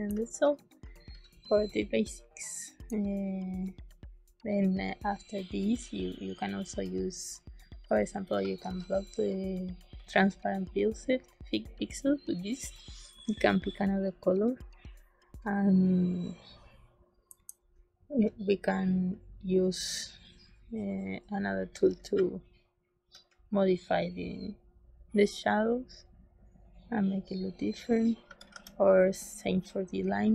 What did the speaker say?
and that's all for the basics. Then after this you can also use, for example, you can block the transparent pixel with this. You can pick another color and we can use another tool to modify the shadows and make it look different, or same for the line.